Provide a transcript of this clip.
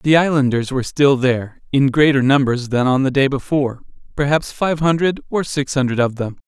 The islanders were still there, in greater numbers than on the day before, perhaps 500 or 600 of them.